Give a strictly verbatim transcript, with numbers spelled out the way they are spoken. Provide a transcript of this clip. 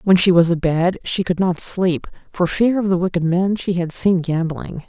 When she was abed, she could not sleep, for fear of the wicked men she had seen gambling.